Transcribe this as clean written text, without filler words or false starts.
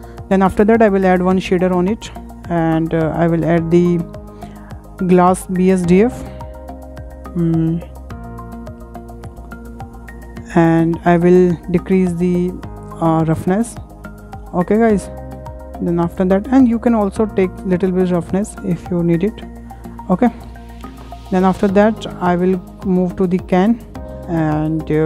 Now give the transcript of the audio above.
Then after that I will add one shader on it, and I will add the glass BSDF, and I will decrease the roughness. Okay guys, then after that, and you can also take little bit roughness if you need it. Okay, then after that I will move to the can, and